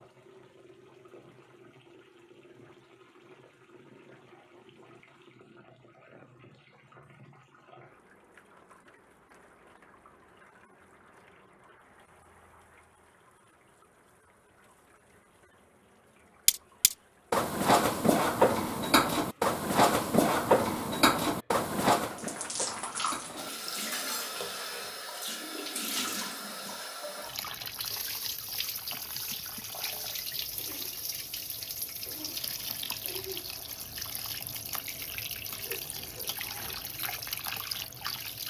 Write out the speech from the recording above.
(no speech)